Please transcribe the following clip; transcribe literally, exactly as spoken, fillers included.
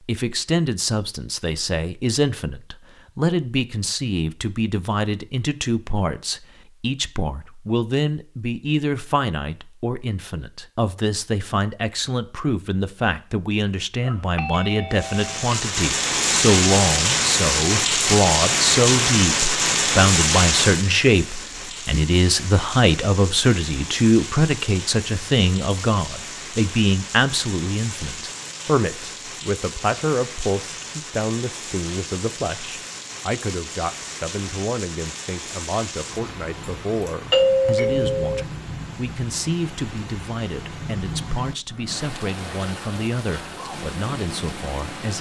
If extended substance, they say, is infinite, let it be conceived to be divided into two parts. Each part will then be either finite or infinite. Of this they find excellent proof in the fact that we understand by body a definite quantity, so long, so broad, so deep, bounded by a certain shape, and it is the height of absurdity to predicate such a thing of God, a being absolutely infinite. Hermit, with a platter of pulse, keep down the stings of the flesh. I could have got seven to one against Saint Amant a fortnight before. As it is water, we conceive to be divided, and its parts to be separated one from the other, but not insofar as